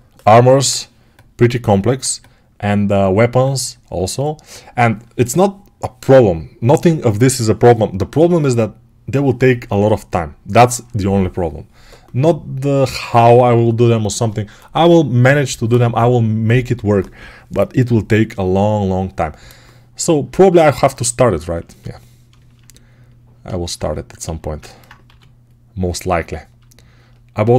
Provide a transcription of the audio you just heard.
armors, pretty complex, and weapons also. And it's not a problem. Nothing of this is a problem. The problem is that they will take a lot of time. That's the only problem. Not the how I will do them or something. I will manage to do them. I will make it work, but it will take a long time. So probably I have to start it, right? Yeah, I will start it at some point, most likely.